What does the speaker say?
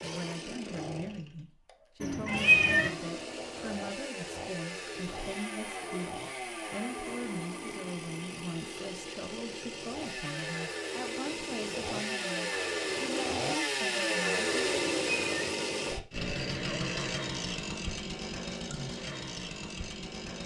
but when I begged her to marry me, she told me that her mother was still a painless evil, and implored me to go away at once, lest trouble should fall upon her. At one place upon the road, she met